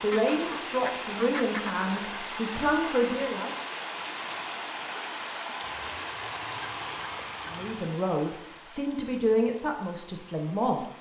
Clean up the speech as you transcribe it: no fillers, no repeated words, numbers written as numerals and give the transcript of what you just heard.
The ladies dropped the ring into Hans, who clung for dear life and even Rogue seemed to be doing its utmost to fling them off.